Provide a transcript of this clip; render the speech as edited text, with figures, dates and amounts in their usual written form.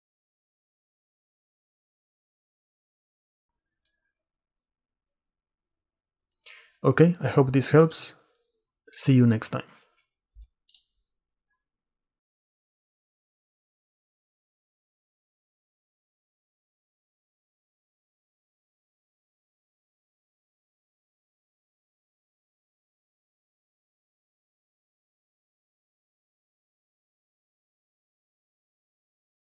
Okay, I hope this helps. See you next time.